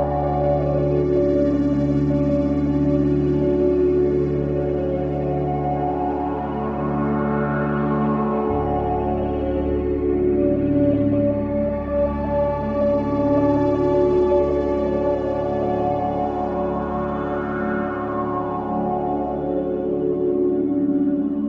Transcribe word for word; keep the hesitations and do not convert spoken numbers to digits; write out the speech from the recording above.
(no speech)